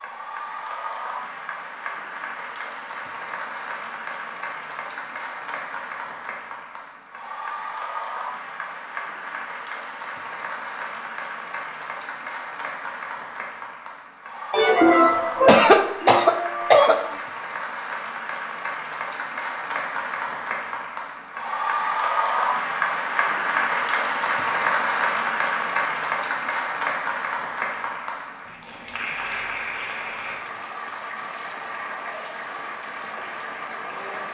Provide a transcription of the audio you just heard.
(no speech)